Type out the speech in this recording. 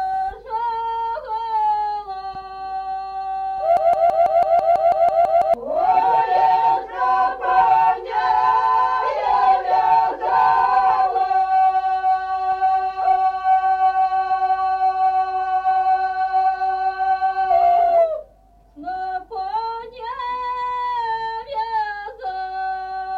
(no speech)